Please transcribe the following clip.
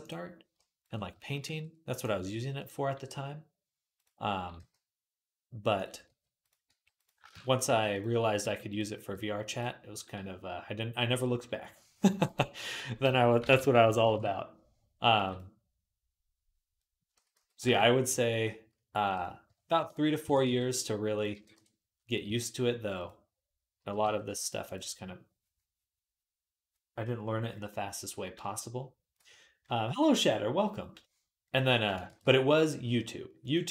art and like painting. That's what I was using it for at the time. But once I realized I could use it for VR chat, it was kind of, I never looked back. That's what I was all about. So yeah, I would say about 3 to 4 years to really get used to it, though. A lot of this stuff I didn't learn it in the fastest way possible. Hello, Shatter, welcome. And then, but it was YouTube.